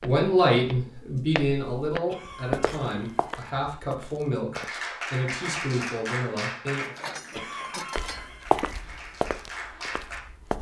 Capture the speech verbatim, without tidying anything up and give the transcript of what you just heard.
One light, beat in a little at a time, a half cup full milk, and a teaspoonful vanilla in